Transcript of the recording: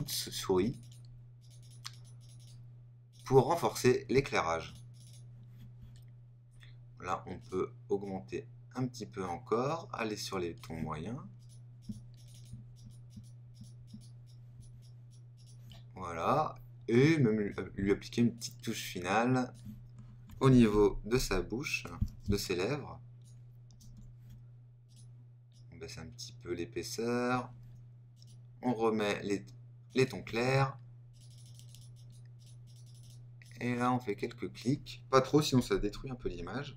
souris pour renforcer l'éclairage. Là, on peut augmenter un petit peu encore, aller sur les tons moyens. Voilà, et même lui appliquer une petite touche finale au niveau de sa bouche, de ses lèvres. On baisse un petit peu l'épaisseur. On remet les tons clairs. Et là, on fait quelques clics. Pas trop, sinon ça détruit un peu l'image.